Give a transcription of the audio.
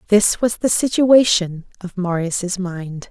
This was the situation of Marius's mind.